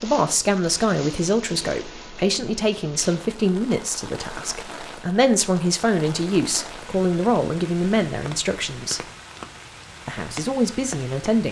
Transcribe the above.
The boss scanned the sky with his ultrascope, patiently taking some 15 minutes to the task, and then swung his phone into use, calling the roll and giving the men their instructions. The house is always busy and attending,